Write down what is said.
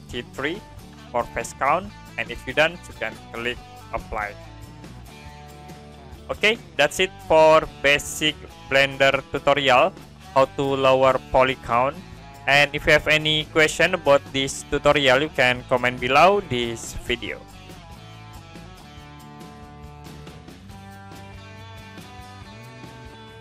Tip 3 for face count, and if you're done, you can click apply. Okay, that's it for basic Blender tutorial, how to lower poly count. And if you have any question about this tutorial, you can comment below this video.